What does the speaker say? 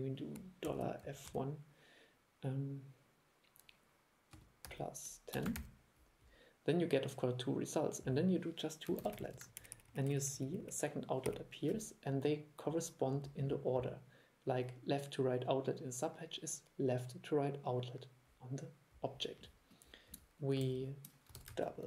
we do $F1 plus 10. Then you get, of course, 2 results, and then you do just 2 outlets, and you see a second outlet appears, and they correspond in the order. Like left to right outlet in subhatch is left to right outlet on the object. We double